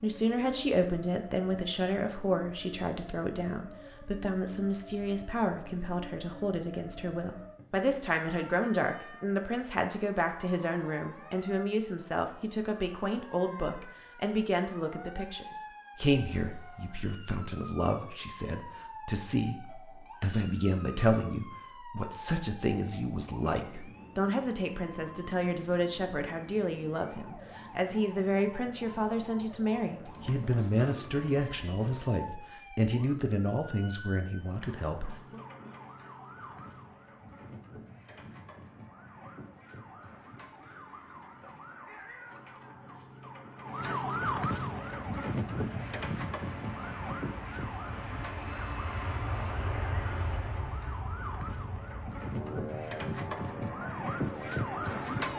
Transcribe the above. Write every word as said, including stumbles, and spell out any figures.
No sooner had she opened it than with a shudder of horror she tried to throw it down, but found that some mysterious power compelled her to hold it against her will. By this time it had grown dark, and the Prince had to go back to his own room, and to amuse himself he took up a quaint old book and began to look at the pictures. "Came here, you pure fountain of love," she said, "to see, as I began by telling you, what such a thing as you was like." "Don't hesitate, Princess, to tell your devoted shepherd how dearly you love him, as he is the very prince your father sent you to marry." He had been a man of sturdy action all his life, and he knew that in all things wherein he wanted help,